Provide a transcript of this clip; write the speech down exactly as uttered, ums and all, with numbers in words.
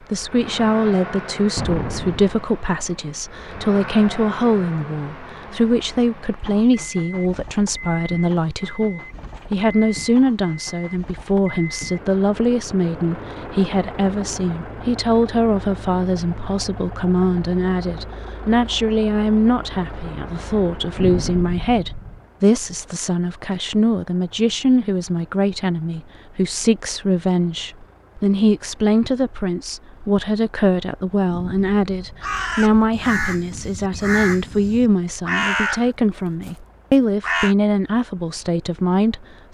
The screech owl led the two storks through difficult passages till they came to a hole in the wall, through which they could plainly see all that transpired in the lighted hall. He had no sooner done so than before him stood the loveliest maiden he had ever seen. He told her of her father's impossible command and added, "Naturally I am not happy at the thought of losing my head. This is the son of Kash-nur, the magician who is my great enemy, who seeks revenge." Then he explained to the prince what had occurred at the well, and added, "Now my happiness is at an end, for you, my son, will be taken from me." Caliph, being in an affable state of mind,